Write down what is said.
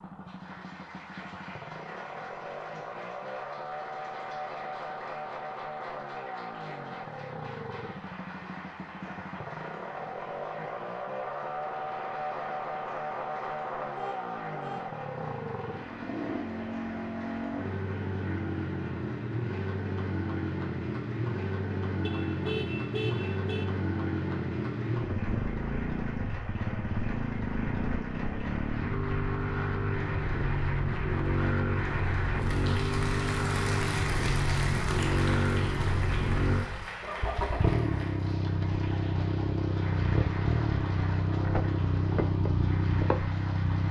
(no speech)